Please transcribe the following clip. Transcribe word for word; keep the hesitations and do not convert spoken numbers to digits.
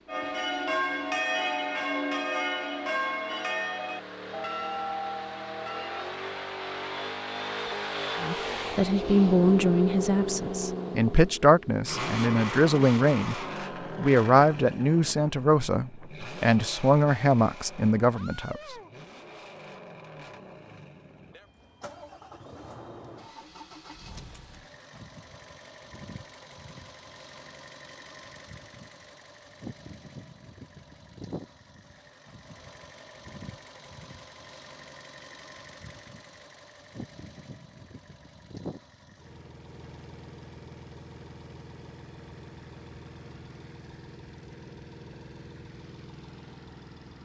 That had been born during his absence. In pitch darkness and in a drizzling rain, we arrived at New Santa Rosa and swung our hammocks in the government house.